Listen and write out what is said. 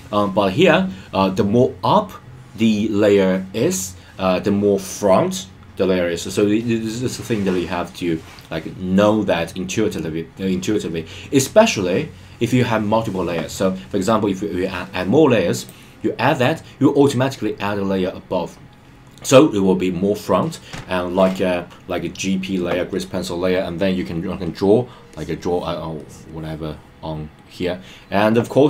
But here, the more up the layer is, the more front the layer is. So this is the thing that you have to like know that intuitively, especially if you have multiple layers. So for example, if you add more layers, you add that, you automatically add a layer above. So it will be more front and like a GP layer, grease pencil layer, and then you can draw whatever on here. And of course,